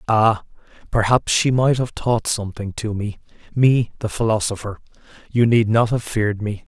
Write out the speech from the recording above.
Ah, perhaps she might have taught something to me, the philosopher. You need not have feared me.